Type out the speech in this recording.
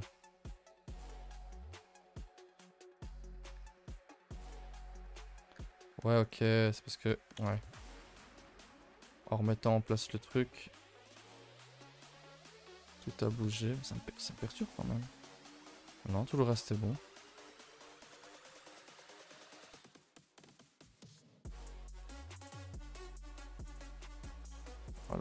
Ouais, ok, c'est parce que... Ouais. En remettant en place le truc... Tout a bougé. Ça me perturbe quand même. Non, tout le reste est bon.